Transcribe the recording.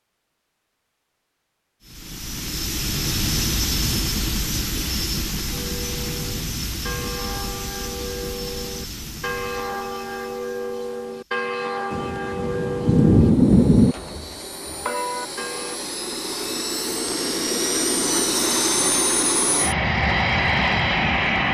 (no speech)